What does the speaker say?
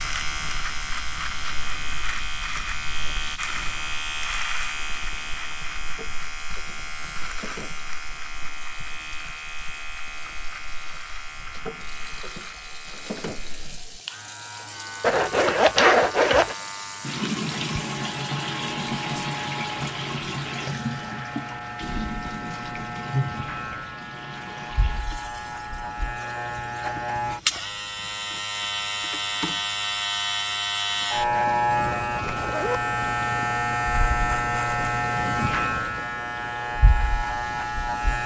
(no speech)